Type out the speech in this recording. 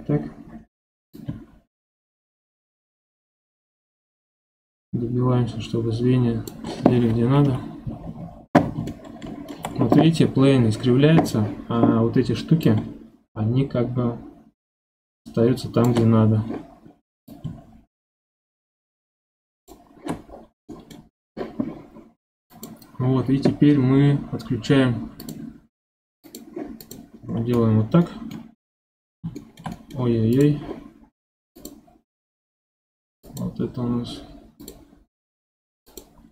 Так. Добиваемся, чтобы звенья сидели где надо. Вот видите, плейн искривляется, а вот эти штуки, они как бы остаются там, где надо. Вот, и теперь мы отключаем, делаем вот так. Ой-ой-ой. Вот это у нас